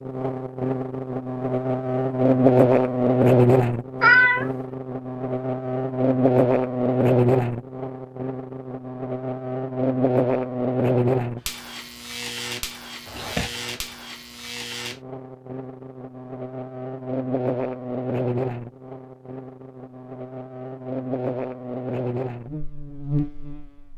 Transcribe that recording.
(no speech)